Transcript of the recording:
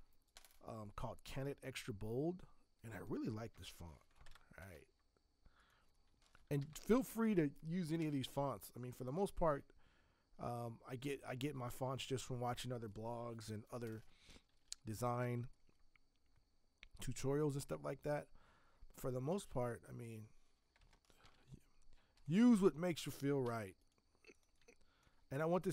called Can It Extra Bold, and I really like this font. All right. And feel free to use any of these fonts. I mean, for the most part, I get my fonts just from watching other blogs and other design tutorials and stuff like that. For the most part, I mean, use what makes you feel right. And I want this